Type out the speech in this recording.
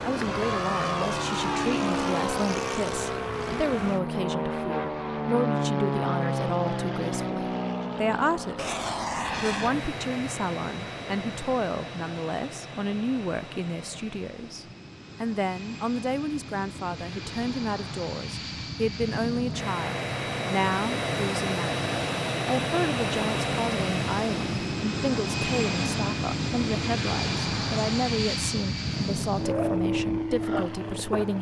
I was in great alarm lest she should treat me to the Icelandic kiss, but there was no occasion to fear, nor did she do the honors at all too gracefully. They are artists, who have one picture in the salon, and who toil, nonetheless, on a new work in their studios. And then, on the day when his grandfather had turned him out of doors, he had been only a child. Now he was a man. I have heard of the giant's causeway in Ireland, and Fingal's cave in Staffa, under the headlands, but I had never yet seen a basaltic formation. Difficulty persuading